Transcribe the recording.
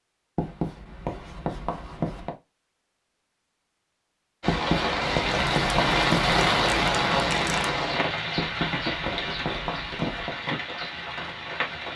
(no speech)